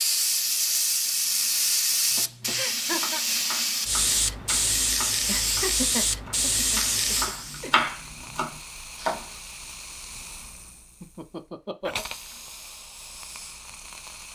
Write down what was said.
(no speech)